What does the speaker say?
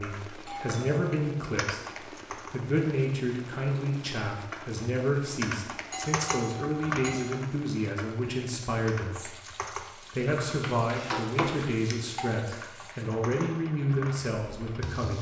has never been eclipsed. The good-natured, kindly chaff has never ceased since those early days of enthusiasm which inspired them. They have survived the winter days of stress and already renew themselves with the coming